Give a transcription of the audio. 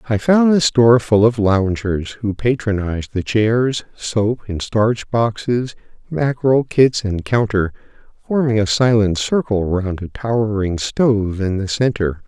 I found the store full of loungers who patronized the chairs, soap and starch boxes, mackerel kits and counter, forming a silent circle round a towering stove in the center.